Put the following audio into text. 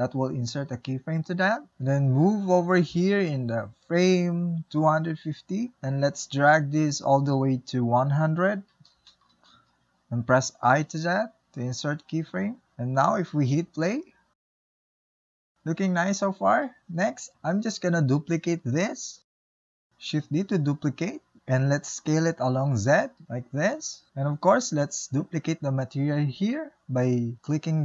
that will insert a keyframe to that. Then move over here in the frame 250 and let's drag this all the way to 100 and press I to that to insert keyframe. And now if we hit play, looking nice so far. Next, I'm just gonna duplicate this, Shift D to duplicate, and let's scale it along Z like this. And of course, let's duplicate the material here by clicking